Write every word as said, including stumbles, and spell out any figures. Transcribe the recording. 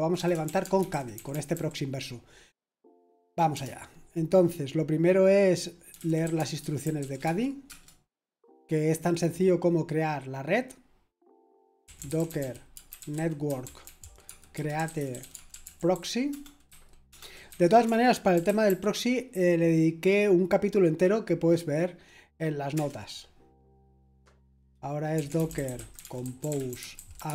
Vamos a levantar con Cadi, con este Proxy Inverso. Vamos allá. Entonces, lo primero es leer las instrucciones de Cadi, que es tan sencillo como crear la red. Docker network create proxy. De todas maneras, para el tema del proxy eh, le dediqué un capítulo entero que puedes ver en las notas. Ahora es docker compose